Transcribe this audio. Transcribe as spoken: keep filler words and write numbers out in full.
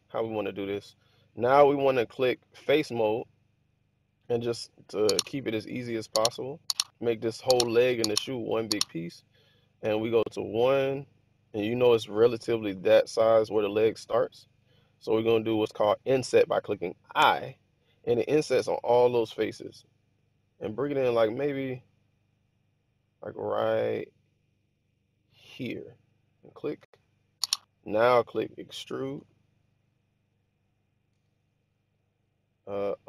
how we want to do this. Now we want to click face mode, and just to keep it as easy as possible, make this whole leg in the shoe one big piece, and we go to one, and you know it's relatively that size where the leg starts. So we're going to do what's called inset by clicking I, and it insets on all those faces, and bring it in like maybe like right here, and click. Now click extrude. Uh,